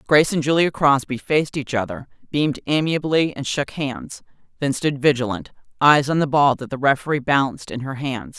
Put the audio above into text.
Grace and Julia Crosby faced each other, beamed amiably, and shook hands, then stood vigilant, eyes on the ball that the referee balanced in her hands.